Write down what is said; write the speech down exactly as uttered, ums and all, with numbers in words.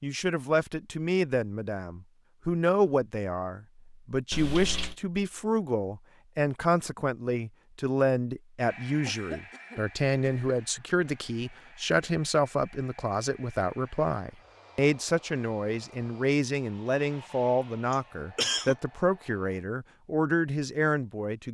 You should have left it to me then, madame, who know what they are, but you wished to be frugal, and consequently to lend at usury. D'Artagnan, who had secured the key, shut himself up in the closet without reply. Made such a noise in raising and letting fall the knocker that the procurator ordered his errand boy to